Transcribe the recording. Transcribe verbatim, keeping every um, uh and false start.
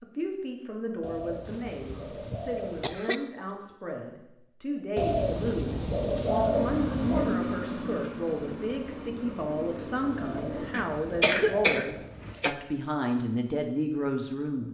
A few feet from the door was the maid, sitting with limbs outspread, too dazed to move, while on the corner of her skirt rolled a big sticky ball of some kind and howled as it rolled. Tucked behind in the dead Negro's room.